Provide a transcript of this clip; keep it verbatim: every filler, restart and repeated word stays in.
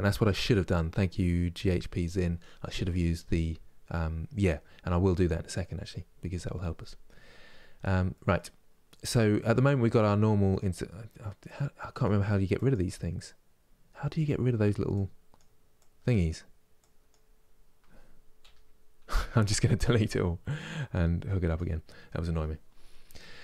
And that's what I should have done. Thank you, G H P Zin. I should have used the, um, yeah, and I will do that in a second actually, because that will help us. Um, right, so at the moment we've got our normal, I can't remember how you get rid of these things. How do you get rid of those little thingies? I'm just going to delete it all and hook it up again. That was annoying me.